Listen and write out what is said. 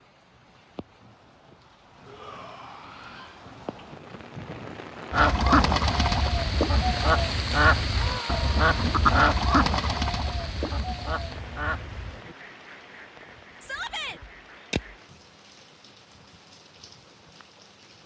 (no speech)